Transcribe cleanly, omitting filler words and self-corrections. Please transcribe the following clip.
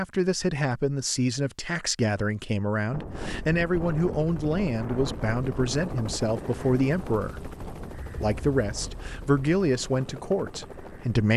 After this had happened, the season of tax gathering came around, and everyone who owned land was bound to present himself before the emperor. Like the rest, Virgilius went to court and demanded